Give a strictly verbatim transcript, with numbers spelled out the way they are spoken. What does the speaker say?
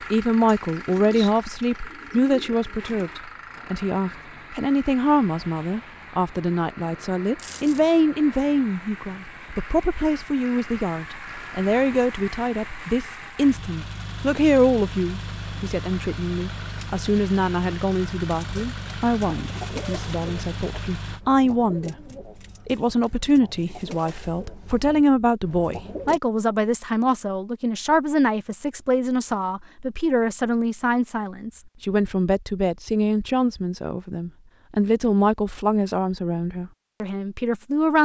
Even Michael, already half asleep, knew that she was perturbed, and he asked, "Can anything harm us, mother, after the night lights are lit?" "In vain, in vain," he cried. "The proper place for you is the yard, and there you go to be tied up this instant. Look here, all of you," he said entreatingly, as soon as Nana had gone into the bathroom. "I wonder," Mister Darling said thoughtfully, "I wonder." It was an opportunity, his wife felt, for telling him about the boy. Michael was up by this time also, looking as sharp as a knife with six blades and a saw, but Peter suddenly signed silence. She went from bed to bed, singing enchantments over them, and little Michael flung his arms around her. Peter flew around